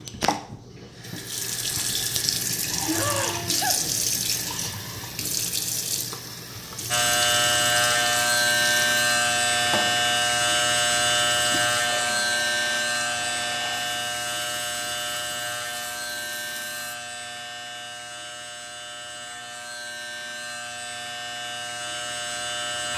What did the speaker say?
(no speech)